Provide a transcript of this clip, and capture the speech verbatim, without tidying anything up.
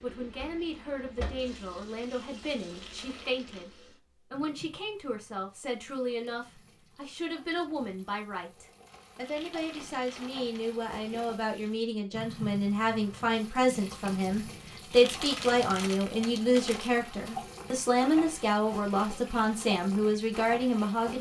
But when Ganymede heard of the danger Orlando had been in, she fainted, and when she came to herself, said truly enough, I should have been a woman by right. If anybody besides me knew what I know about your meeting a gentleman and having fine presents from him, they'd speak light on you, and you'd lose your character. The slam and the scowl were lost upon Sam, who was regarding a mahogany